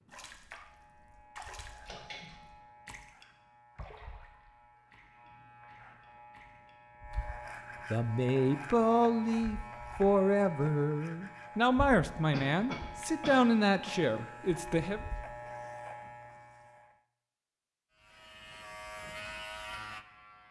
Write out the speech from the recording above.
The maple leaf forever. Now, Myers, my man, sit down in that chair. It's the hip.